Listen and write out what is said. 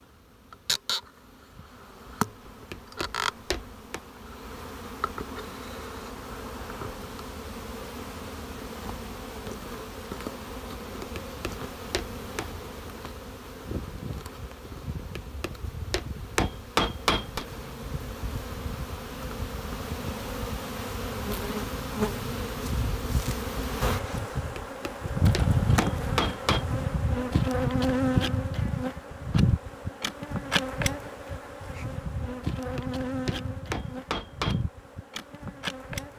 (no speech)